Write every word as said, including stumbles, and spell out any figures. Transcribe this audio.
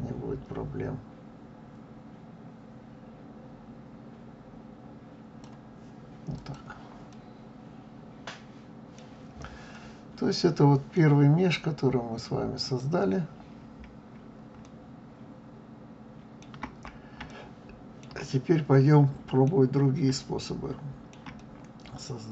не будет проблем. Вот так. То есть это вот первый меш, который мы с вами создали. А теперь пойдем пробовать другие способы создания.